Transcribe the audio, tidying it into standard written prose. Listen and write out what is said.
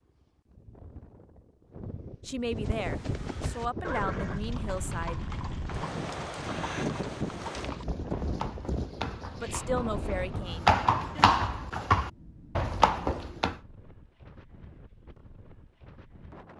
She may be there. Stroll up and down the green hillside. But still no fairy cane.